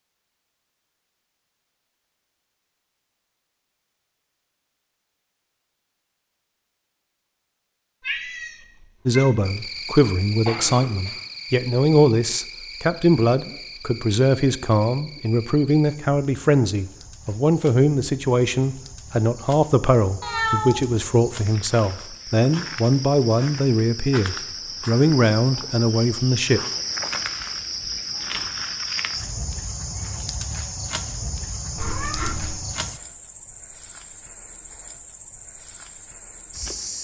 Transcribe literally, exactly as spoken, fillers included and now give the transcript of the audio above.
his elbow, quivering with excitement. Yet knowing all this, Captain Blood could preserve his calm in reproving the cowardly frenzy of one for whom the situation had not half the peril with which it was fraught for himself. Then, one by one, they reappeared, rowing round and away from the ship.